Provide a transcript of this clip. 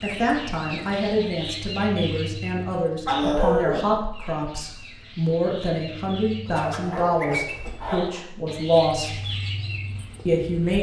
At that time, I had advanced to my neighbors and others upon their hop crops more than $100,000, which was lost. Yet humane